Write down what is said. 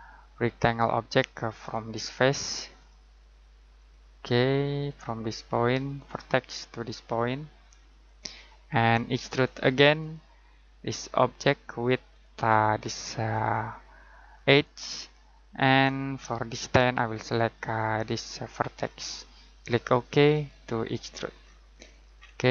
rectangle object from this face. Okay, from this point, vertex to this point, and extrude again this object with this edge. And for this 10, I will select this vertex. Click OK to extrude.